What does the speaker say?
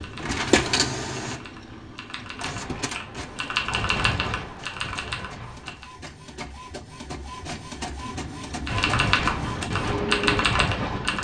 (no speech)